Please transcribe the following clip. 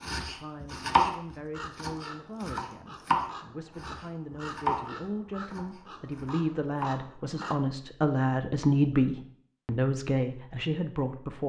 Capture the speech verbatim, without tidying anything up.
Fine and buried his nose in the parlour again, and whispered behind the nosegay to the old gentleman that he believed the lad was as honest a lad as need be. The nosegay as she had brought before.